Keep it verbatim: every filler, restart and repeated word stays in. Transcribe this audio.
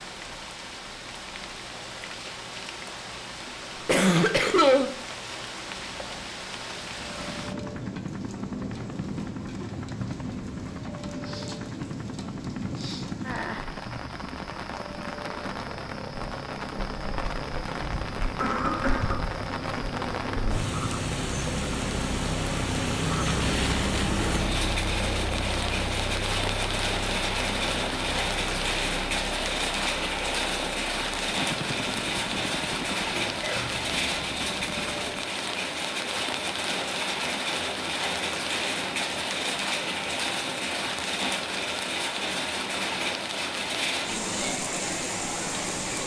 (no speech)